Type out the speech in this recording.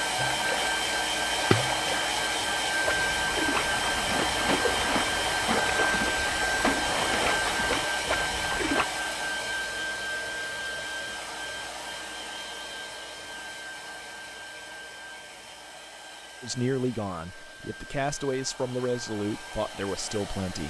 Was nearly gone, yet the castaways from the Resolute thought there was still plenty.